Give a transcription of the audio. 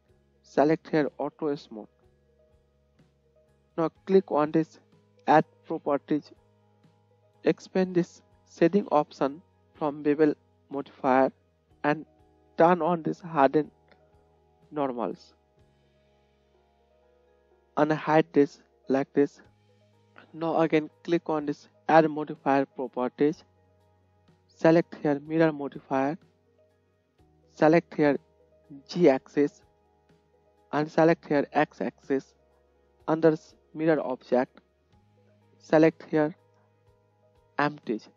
Select here Auto Smooth. Now click on this Add Properties. Expand this setting option from bevel modifier and turn on this harden normals. Unhide this like this. Now again click on this Add Modifier Properties. Select here Mirror Modifier. Select here Z-axis and select here X-axis. Under Mirror Object, select here Empty.